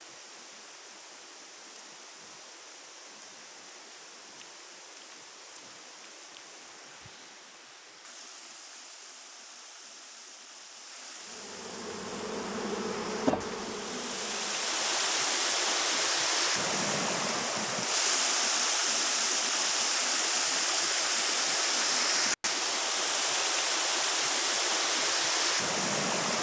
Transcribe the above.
(no speech)